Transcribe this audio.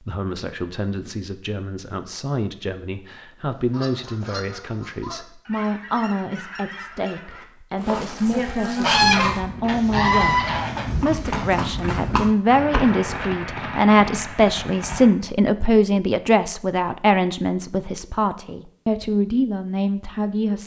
The homosexual tendencies of Germans outside Germany have been noted in various countries. My honor is at stake, and that is more precious to me than all my wealth. Mr. Gresham had been very indiscreet, and had especially sinned in opposing the address without arrangements with his party. Herr Turidila named Hagi